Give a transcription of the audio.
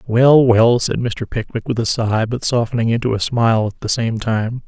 "Well, well," said Mr. Pickwick with a sigh, but softening into a smile at the same time.